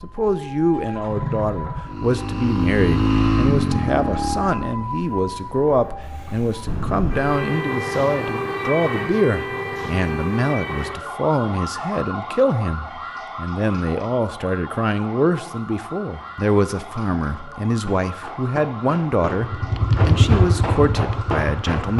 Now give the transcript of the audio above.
Suppose you and our daughter was to be married and was to have a son, and he was to grow up and was to come down into the cellar to draw the beer, and the mallet was to fall on his head and kill him. And then they all started crying worse than before. There was a farmer and his wife who had one daughter, and she was courted by a gentleman